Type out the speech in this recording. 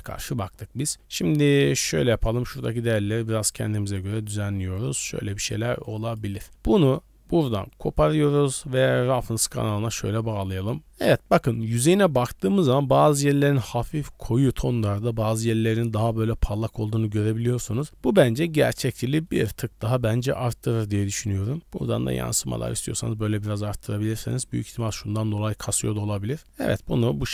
karşı baktık biz. Şimdi şöyle yapalım. Şuradaki değerleri biraz kendimize göre düzenliyoruz. Şöyle bir şeyler olabilir. Bunu buradan koparıyoruz ve reference kanalına şöyle bağlayalım. Evet, bakın yüzeyine baktığımız zaman bazı yerlerin hafif koyu tonlarda, bazı yerlerin daha böyle parlak olduğunu görebiliyorsunuz. Bu bence gerçekçiliği bir tık daha bence arttırır diye düşünüyorum. Buradan da yansımalar istiyorsanız böyle biraz arttırabilirsiniz. Büyük ihtimal şundan dolayı kasıyor da olabilir. Evet, bunu bu